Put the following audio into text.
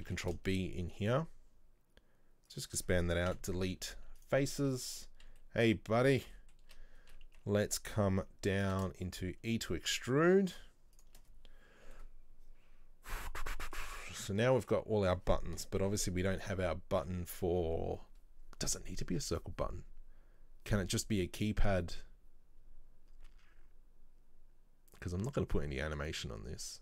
Control B in here. Just expand that out, delete faces. Hey buddy, let's come down into E to extrude. So now we've got all our buttons, but obviously we don't have our button for, does it need to be a circle button? Can it just be a keypad? Because I'm not going to put any animation on this.